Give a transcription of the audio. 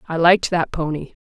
I liked that pony.